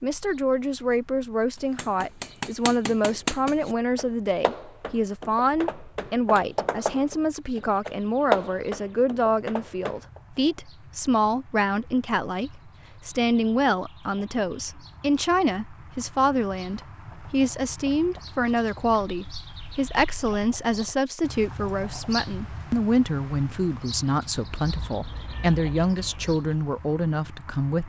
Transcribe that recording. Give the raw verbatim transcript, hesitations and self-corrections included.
Mister George's Raper's Roasting Hot is one of the most prominent winners of the day. He is a fawn and white, as handsome as a peacock, and moreover is a good dog in the field. Feet small, round, and cat-like, standing well on the toes. In China, his fatherland, he is esteemed for another quality, his excellence as a substitute for roast mutton. In the winter, when food was not so plentiful, and their youngest children were old enough to come with